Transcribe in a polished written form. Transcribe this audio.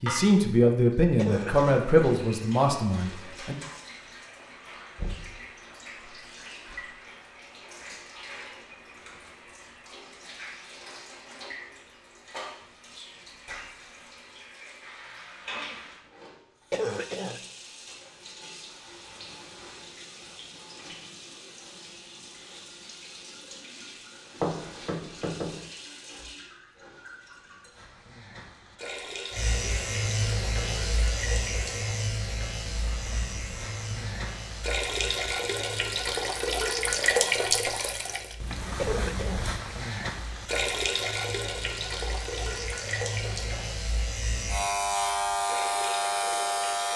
He seemed to be of the opinion that Comrade Pribbles was the mastermind.